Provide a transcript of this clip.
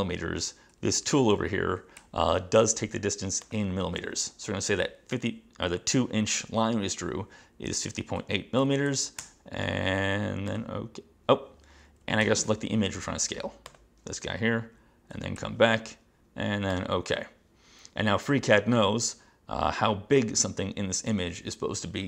millimeters, this tool over here does take the distance in millimeters. So we're going to say that the 2-inch line we just drew is 50.8 millimeters, and then okay. Oh, and I guess select the image we're trying to scale. This guy here, and then come back, and then okay. And now FreeCAD knows how big something in this image is supposed to be